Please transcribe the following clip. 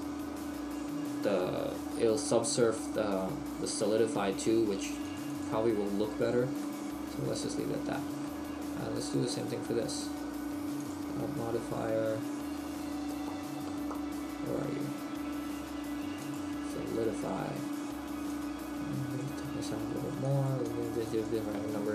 it'll subsurf the solidified too, which probably will look better. So let's just leave it at that. Let's do the same thing for this. Modifier. Where are you? Solidify. Take this out a little bit more. We're going to give a different number.